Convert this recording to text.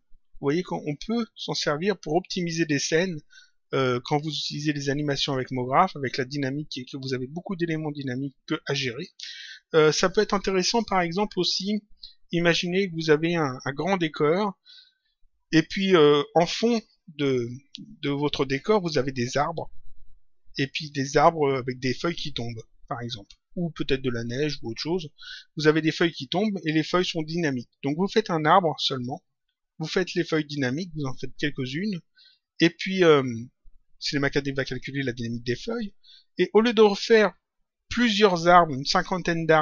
vous voyez qu'on peut s'en servir pour optimiser des scènes quand vous utilisez les animations avec MoGraph, avec la dynamique et que vous avez beaucoup d'éléments dynamiques à gérer. Ça peut être intéressant par exemple aussi, imaginez que vous avez un grand décor, et puis en fond de votre décor, vous avez des arbres, et puis des arbres avec des feuilles qui tombent, par exemple, ou peut-être de la neige ou autre chose. Vous avez des feuilles qui tombent, et les feuilles sont dynamiques. Donc vous faites un arbre seulement, vous faites les feuilles dynamiques, vous en faites quelques-unes, et puis CinemaCAD va calculer la dynamique des feuilles, et au lieu de refaire plusieurs arbres, une cinquantaine d'arbres,